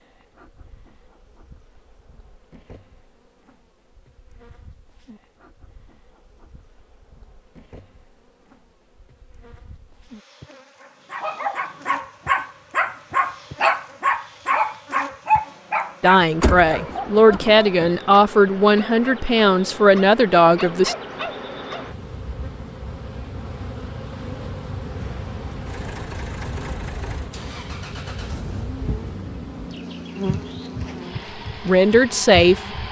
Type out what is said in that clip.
Dying prey. Lord Cadogan offered £100 for another dog of the rendered safe